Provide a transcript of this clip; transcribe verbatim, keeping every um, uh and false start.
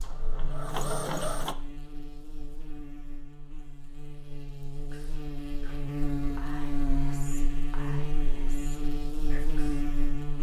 (no speech)